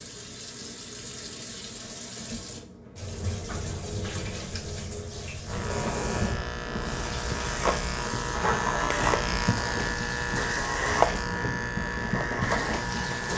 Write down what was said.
(no speech)